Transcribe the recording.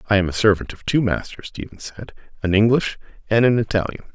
"I am a servant of 2 masters," Stephen said, "an English and an Italian."